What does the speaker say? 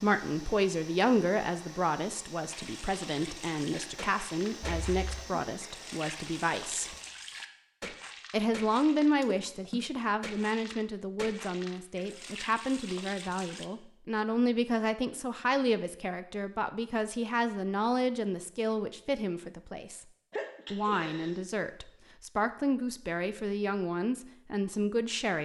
Martin Poyser the Younger, as the broadest, was to be president, and Mr. Casson, as next broadest, was to be vice. It has long been my wish that he should have the management of the woods on the estate, which happen to be very valuable, not only because I think so highly of his character, but because he has the knowledge and the skill which fit him for the place. Wine and dessert, sparkling gooseberry for the young ones, and some good sherry